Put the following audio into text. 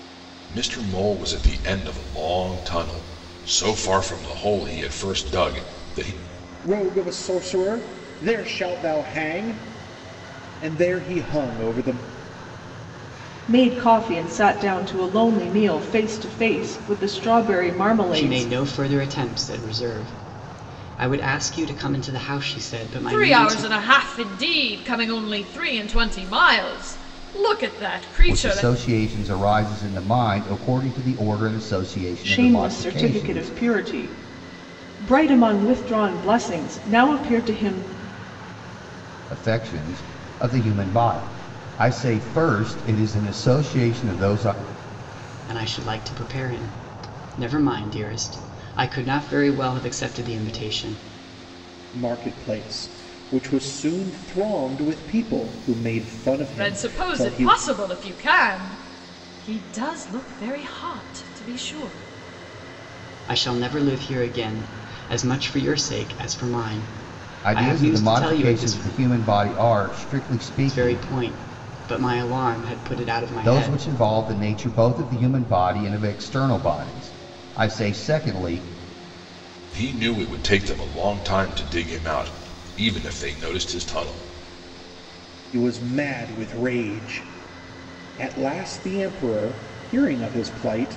Mr. Mole was at the end of a long tunnel, so far from the hole he had first dug that he... Rogue of a sorcerer, there shalt thou hang. And there he hung over them. Made coffee and sat down to a lonely meal face to face with the strawberry marmalades. She made no further attempts at reserve. I would ask you to come into the house, she said, but my 3 hours and a half indeed, coming only 23 miles. Look at that creature. Which associations arises in the mind according to the order and association. Shameless certificate of purity. Bright among withdrawn blessings, now appeared to him affections of the human body. I say first, it is an association of those... And I should like to prepare him. Never mind, dearest. I could not very well have accepted the invitation. Marketplace, which was soon thronged with people who made fun of him. Then suppose it possible if you can. He does look very hot, to be sure. I shall never live here again, as much for your sake as for mine. Ideas of the modifications of the human body are, strictly speaking, this very point, but my alarm had put it out of my head. Those which involve the nature both of the human body and of external bodies. I say secondly, he knew it would take them a long time to dig him out, even if they noticed his tunnel. He was mad with rage. At last the Emperor, hearing of his plight,